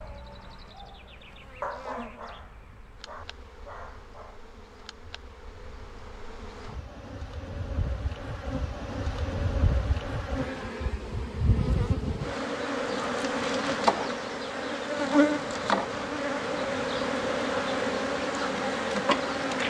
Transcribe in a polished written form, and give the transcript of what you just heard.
(no speech)